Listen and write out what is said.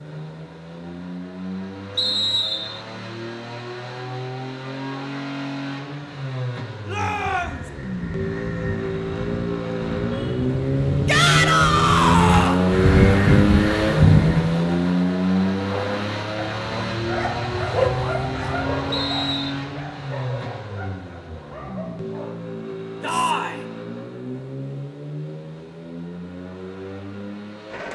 (no speech)